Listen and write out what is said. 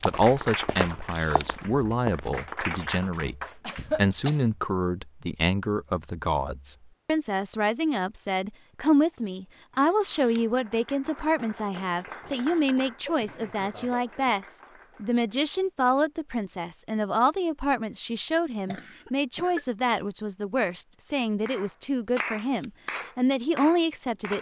But all such empires were liable to degenerate, and soon incurred the anger of the gods. The princess, rising up, said, "Come with me. I will show you what vacant apartments I have, that you may make choice of that you like best." The magician followed the princess, and of all the apartments she showed him, made choice of that which was the worst, saying that it was too good for him, and that he only accepted it